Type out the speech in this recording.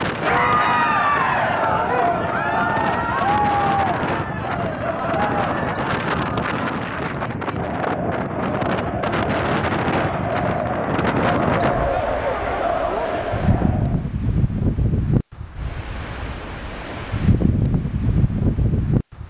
(no speech)